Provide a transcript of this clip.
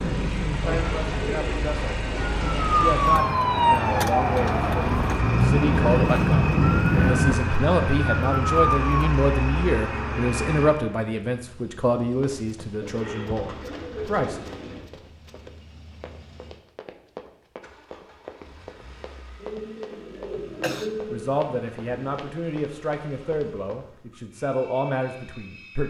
City called Buttercup. In this season, Penelope had not enjoyed their union more than a year when it was interrupted by the events which called Ulysses to the Trojan War. Bryce. Resolved that if he had an opportunity of striking a third blow, it should settle all matters between